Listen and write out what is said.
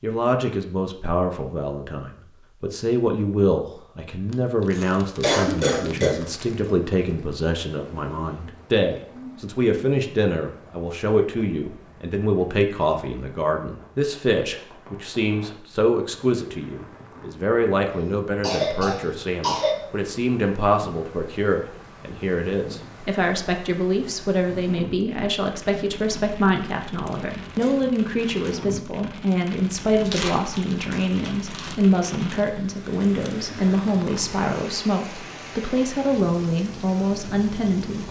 Your logic is most powerful, Valentine, but say what you will, I can never renounce the sentiment which has instinctively taken possession of my mind. Stay. Since we have finished dinner, I will show it to you, and then we will take coffee in the garden. This fish, which seems so exquisite to you, is very likely no better than perch or salmon, but it seemed impossible to procure it, and here it is. If I respect your beliefs, whatever they may be, I shall expect you to respect mine, Captain Oliver. No living creature was visible, and in spite of the blossoming geraniums and muslin curtains at the windows and the homely spiral of smoke, the place had a lonely, almost untenanted